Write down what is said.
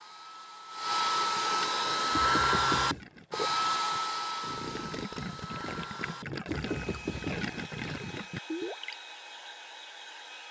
(no speech)